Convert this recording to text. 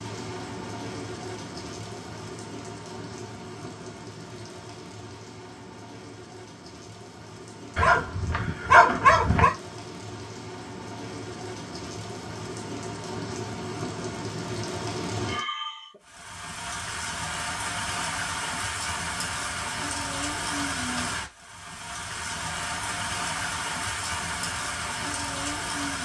(no speech)